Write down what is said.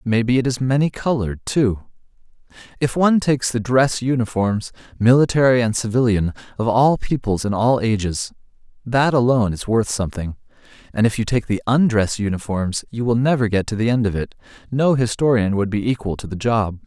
Maybe it is many-colored, too. If one takes the dress uniforms, military and civilian, of all peoples and all ages, that alone is worth something. And if you take the undress uniforms, you will never get to the end of it. No historian would be equal to the job.